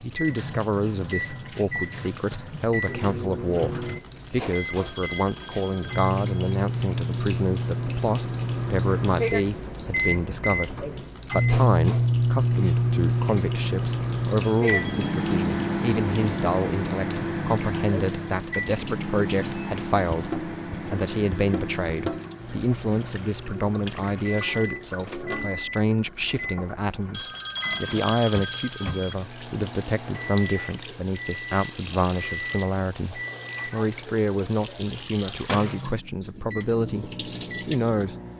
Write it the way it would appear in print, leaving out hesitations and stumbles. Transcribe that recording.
The two discoverers of this awkward secret held a council of war. Vickers was for at once calling the guard and announcing to the prisoners that the plot, whatever it might be, had been discovered. But Pine, accustomed to convict ships, overruled this decision. Even his dull intellect comprehended that the desperate project had failed, and that he had been betrayed. The influence of this predominant idea showed itself by a strange shifting of atoms. Yet the eye of an acute observer would have detected some difference beneath this outward varnish of similarity. Maurice Frere was not in the humour to argue questions of probability. Who knows?